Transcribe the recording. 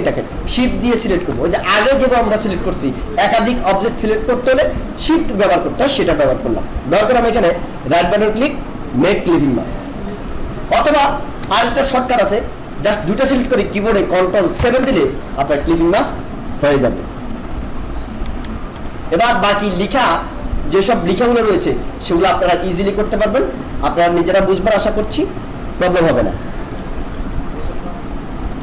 এটাকে শিফট দিয়ে সিলেক্ট করব। ওই যে আগে যেভাবে আমরা সিলেক্ট করছি একাধিক অবজেক্ট সিলেক্ট করতে হলে শিফট ব্যবহার করতে হয়, সেটা ব্যবহার করলাম। দরকার আমি এখানে right button click make living mask, অথবা আরেকটা শর্টকাট আছে, জাস্ট দুটো সিলেক্ট করে কিবোর্ডে Ctrl+7 দিলে আপনার ক্লিপিং মাস্ক হয়ে যাবে। এবার বাকি লেখা যেসব লেখাগুলো রয়েছে সেগুলো আপনারা ইজিলি করতে পারবেন, আপনারা নিজেরা বুঝবার আশা করছি, প্রবলেম হবে না।